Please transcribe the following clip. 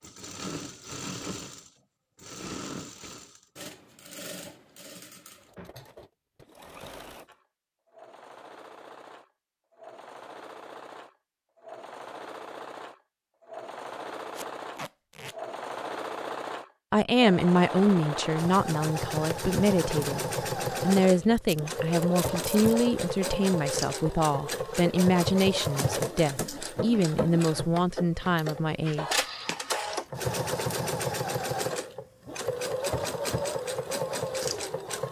I am in my own nature not melancholic but meditative, and there is nothing I have more continually entertained myself withal than imaginations of death, even in the most wanton time of my age.